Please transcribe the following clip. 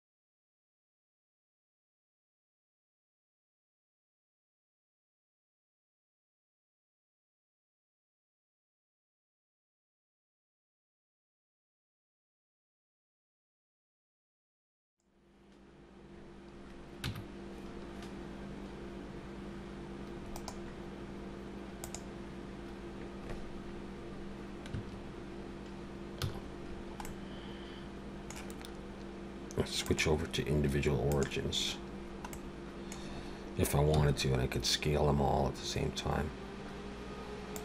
Let's switch over to individual origins. If I wanted to, and I could scale them all at the same time.